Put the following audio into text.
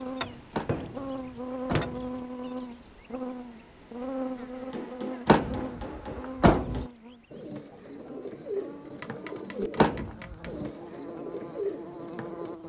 (no speech)